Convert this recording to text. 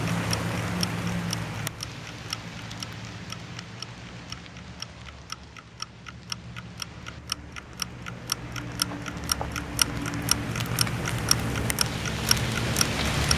(no speech)